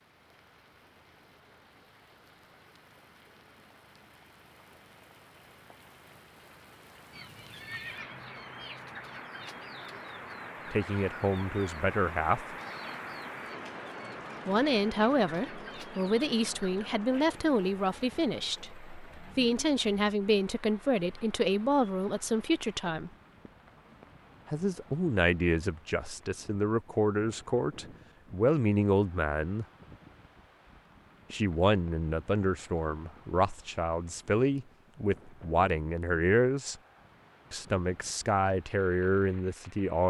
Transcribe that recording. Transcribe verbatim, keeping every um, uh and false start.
Taking it home to his better half. One end, however, over the east wing, had been left only roughly finished, the intention having been to convert it into a ballroom at some future time. Has his own ideas of justice in the recorder's court, well-meaning old man. She won in a thunderstorm, Rothschild's filly, with wadding in her ears, stomach Skye Terrier in the city all